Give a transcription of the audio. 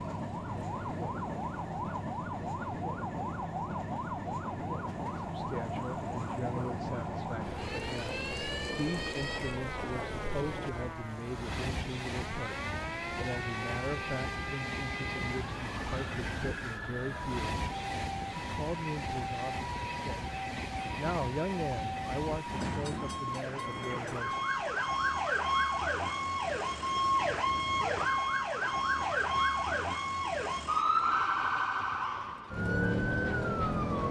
Substantial and generally satisfactory. These instruments were supposed to have been made with interchangeable parts, and as a matter of fact, instances in which these parts would fit were very few. He called me into his office and said, "Now, young man, I want to close up the matter of your invention."